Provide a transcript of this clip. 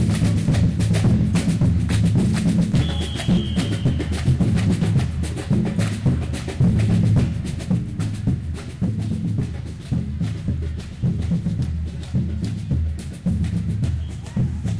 (no speech)